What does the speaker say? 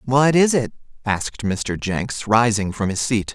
"What is it?" asked Mr. Jenks, rising from his seat.